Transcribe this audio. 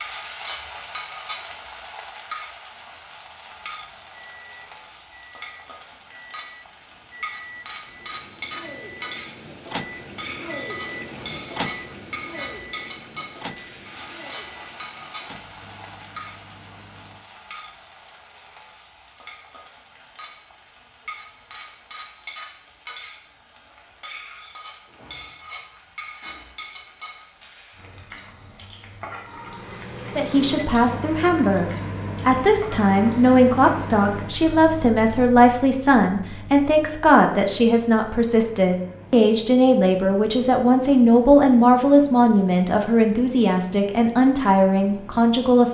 That he should pass through Hamburg. At this time, knowing Klopstock, she loves him as her lively son, and thanks God that she has not persisted. Engaged in a labor which is at once a noble and marvelous monument of her enthusiastic and untiring conjugal affection.